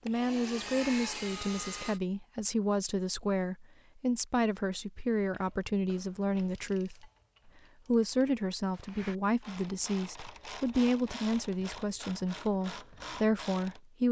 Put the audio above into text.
The man was as great a mystery to Mrs. Kebby as he was to the square, in spite of her superior opportunities of learning the truth. Who asserted herself to be the wife of the deceased would be able to answer these questions in full, therefore he